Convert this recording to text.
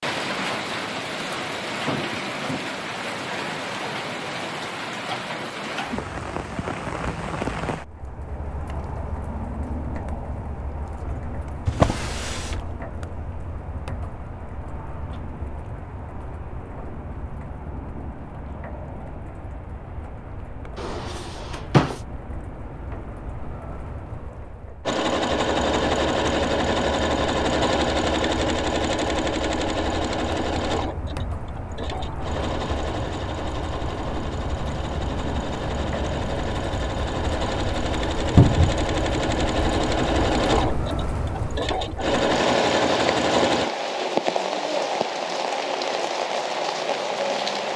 (no speech)